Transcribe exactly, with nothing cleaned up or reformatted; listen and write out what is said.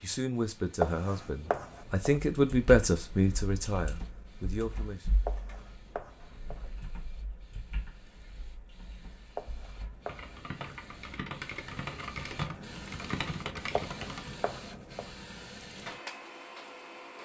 She soon whispered to her husband, "I think it would be better for me to retire. With your permission."